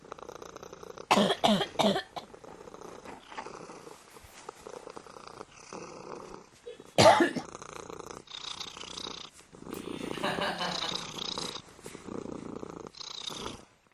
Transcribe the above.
(no speech)